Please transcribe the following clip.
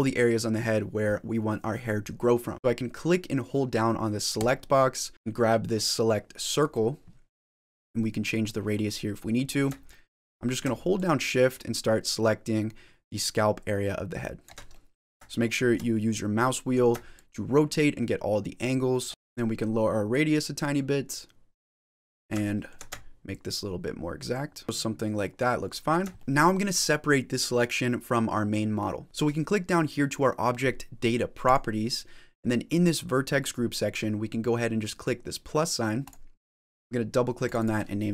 the areas on the head where we want our hair to grow from. So I can click and hold down on the select box and grab this select circle, and we can change the radius here if we need to. I'm just going to hold down shift and start selecting the scalp area of the head. So make sure you use your mouse wheel to rotate and get all the angles. Then we can lower our radius a tiny bit and make this a little bit more exact. So something like that looks fine. Now I'm going to separate this selection from our main model. So we can click down here to our object data properties. And then in this vertex group section, we can go ahead and just click this plus sign. I'm going to double click on that and name